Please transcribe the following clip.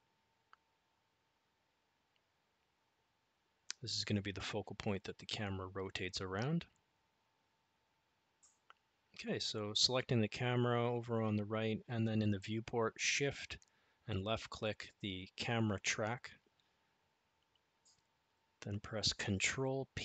This is going to be the focal point that the camera rotates around. Okay, so selecting the camera over on the right, and then in the viewport, shift and left click the camera track. Then press Control P